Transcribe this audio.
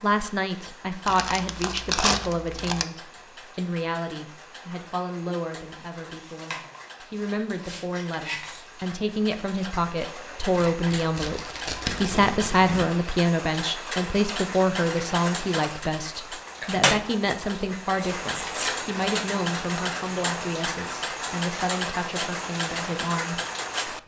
Last night, I thought I had reached the pinnacle of attainment. In reality, I had fallen lower than ever before. He remembered the foreign letter, and taking it from his pocket, tore open the envelope. He sat beside her on the piano bench and placed before her the songs he liked best. That Becky meant something far different, he might have known from her humble acquiescence and the sudden touch of her hand on his arm.